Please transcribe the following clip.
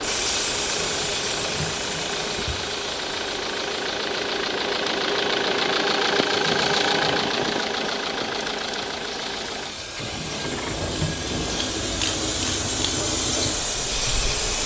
(no speech)